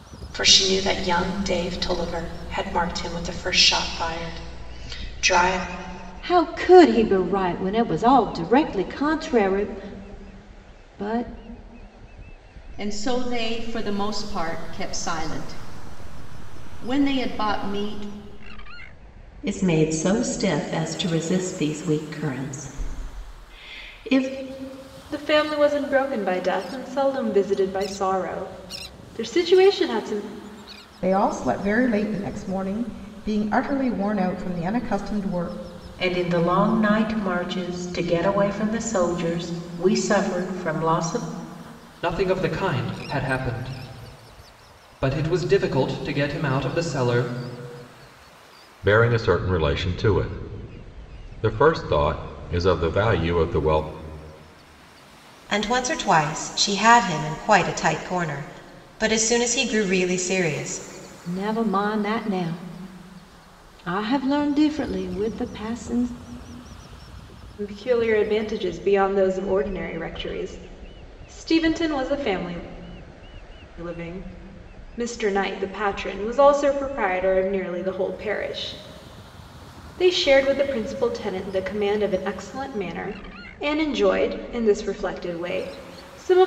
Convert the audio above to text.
for she knew that young Dave Tolliver had marked him with the first shot fired. How could he be right when it was all directly contrary? But... And so they, for the most part, kept silent. When they had bought meat, is made so stiff as to resist these weak currents. If the family wasn't broken by death and seldom visited by sorrow, their situation had to... They all slept very late the next morning, being utterly worn out from the unaccustomed work. And in the long night marches to get away from the soldiers, we suffered from loss of... Nothing of the kind had happened. But it was difficult to get him out of the cellar, bearing a certain relation to it. The first thought is of the value of the wealth. And once or twice she had him in quite a tight corner, but as soon as he grew really serious... Never mind that now. I have learned differently with the passing... peculiar advantages beyond those of ordinary rectories. Steventon was a family living. Mr. Knight, the patron, was also proprietor of nearly the whole parish. They shared with the principal tenant the command of an excellent manor, and enjoyed, in this reflected way, some of